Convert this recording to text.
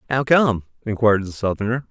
"How come?" inquired the Southerner.